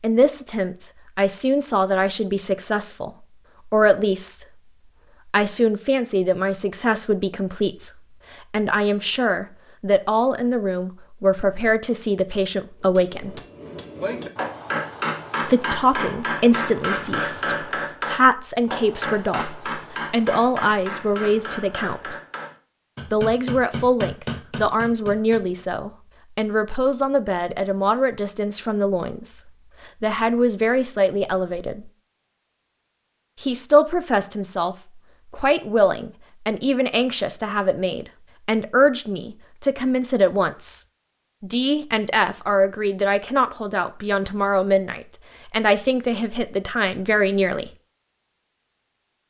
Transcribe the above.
In this attempt, I soon saw that I should be successful, or at least, I soon fancied that my success would be complete, and I am sure that all in the room were prepared to see the patient awaken. The talking instantly ceased. Hats and capes were doffed, and all eyes were raised to the count. The legs were at full length, the arms were nearly so, and reposed on the bed at a moderate distance from the loins. The head was very slightly elevated. He still professed himself quite willing and even anxious to have it made, and urged me to commence it at once. D and F are agreed that I cannot hold out beyond tomorrow midnight, and I think they have hit the time very nearly.